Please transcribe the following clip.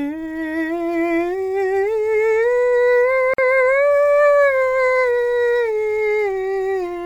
(no speech)